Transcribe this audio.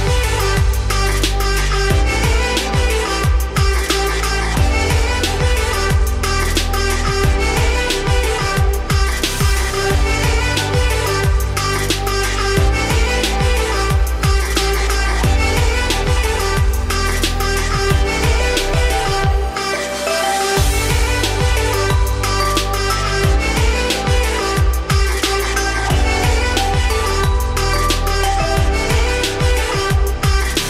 (no speech)